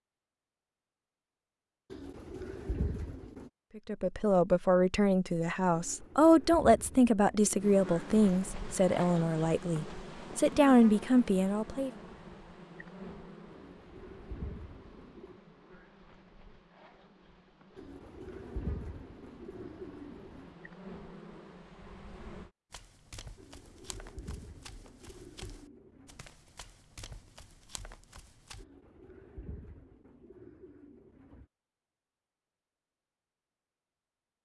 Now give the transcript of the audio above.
Picked up a pillow before returning to the house. "Oh, don't let's think about disagreeable things," said Eleanor lightly. "Sit down and be comfy and I'll play."